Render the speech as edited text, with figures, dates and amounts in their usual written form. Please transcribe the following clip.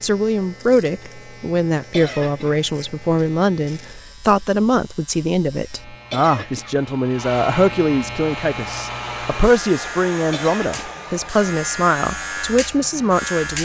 Sir William Rodick, when that fearful operation was performed in London, thought that a month would see the end of it. Ah, this gentleman is a Hercules killing Caicus, a Perseus freeing Andromeda. His pleasantest smile, to which Mrs. Mountjoy did